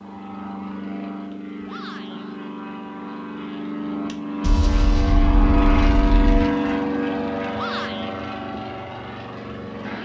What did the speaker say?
(no speech)